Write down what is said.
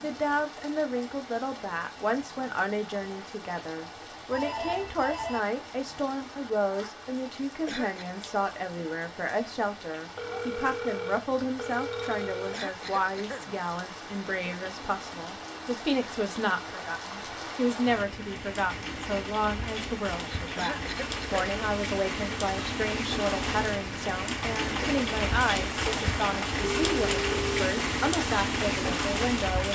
The dove and the wrinkled little bat once went on a journey together. When it came towards night, a storm arose, and the two companions sought everywhere for a shelter. He puffed and ruffled himself, trying to look as wise, gallant, and brave as possible. The Phoenix was not forgotten. He was never to be forgotten so long as the world should last. This morning I was awakened by a strange little pattering sound, and turning my eyes, was astonished to see one of these birds on the thatch of an upper window